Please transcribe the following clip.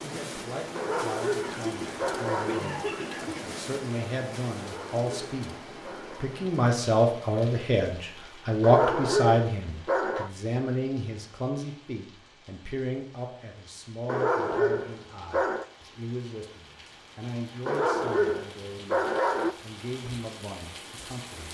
Slightly cloudy coming. I certainly had gone at all speed. Picking myself out of the hedge, I walked beside him, examining his clumsy feet and peering up at his small, intelligent eye. He was with me, and I enjoyed seeing him very much, and gave him a bun to comfort him.